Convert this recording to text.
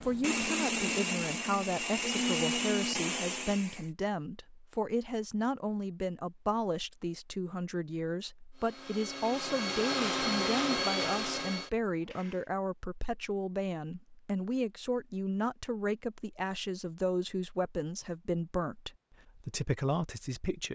For you cannot be ignorant how that execrable heresy has been condemned, for it has not only been abolished these 200 years, but it is also daily condemned by us and buried under our perpetual ban, and we exhort you not to rake up the ashes of those whose weapons have been burnt. The typical artist is pictured